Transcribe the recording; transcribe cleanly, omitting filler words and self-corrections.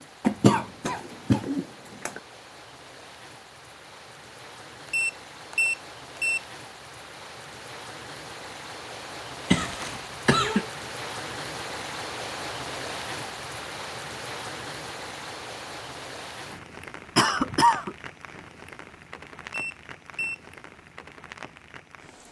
(no speech)